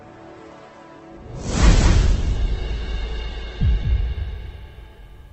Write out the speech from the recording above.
(no speech)